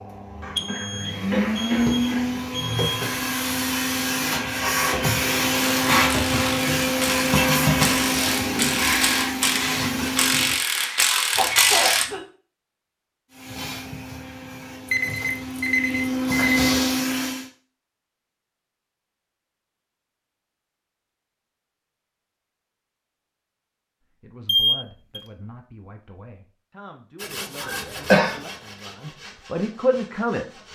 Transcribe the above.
It was blood that would not be wiped away. Tom, do it as slow as you can. But he couldn't come it.